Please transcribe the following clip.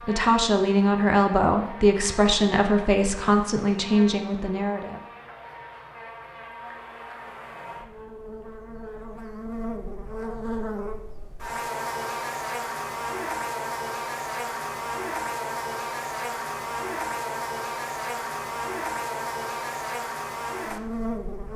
Natasha leaning on her elbow, the expression of her face constantly changing with the narrative.